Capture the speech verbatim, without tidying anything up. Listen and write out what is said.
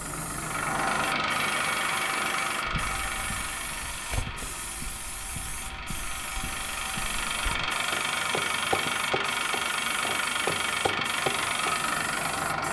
(no speech)